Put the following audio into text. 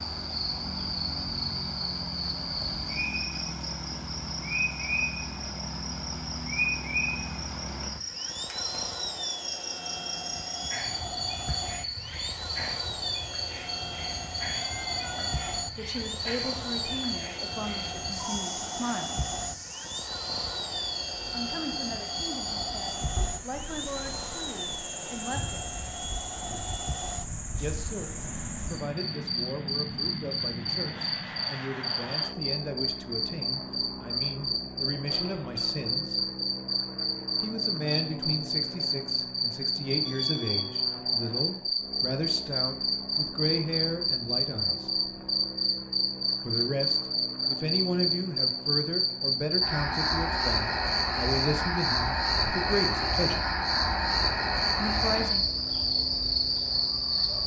But she was able to retain this as long as she continued to smile. On coming to another kingdom, he said, "Like my lord, please, and left it." "Yes, sir, provided this war were approved of by the church, and would advance the end I wish to attain, I mean the remission of my sins." He was a man between 66 and 68 years of age, little, rather stout, with grey hair and light eyes. For the rest, if any one of you have further or better counsel to expound, I will listen to him with the greatest pleasure. He was rising.